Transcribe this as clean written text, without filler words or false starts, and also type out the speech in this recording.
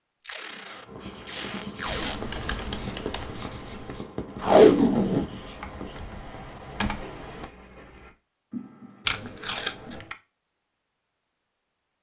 (no speech)